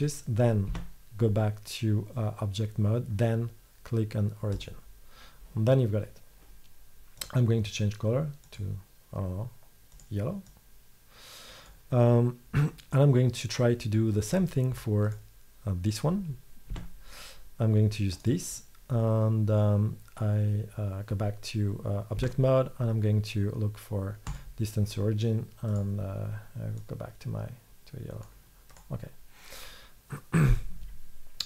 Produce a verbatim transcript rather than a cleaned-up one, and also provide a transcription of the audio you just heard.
then go back to uh, object mode, then click on origin. And then you've got it. I'm going to change color to uh, yellow. Um, and I'm going to try to do the same thing for uh, this one. I'm going to use this, and um, I uh, go back to uh, object mode, and I'm going to look for distance to origin, and uh, I will go back to my to yellow. Okay.